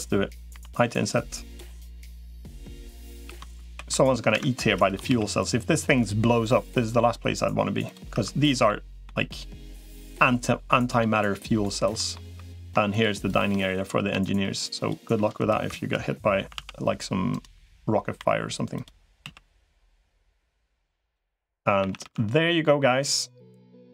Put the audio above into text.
Let's do it. Height inset. Someone's gonna eat here by the fuel cells. If this thing blows up, this is the last place I'd want to be, because these are like antimatter fuel cells. And here's the dining area for the engineers. So good luck with that if you get hit by like some rocket fire or something. And there you go, guys.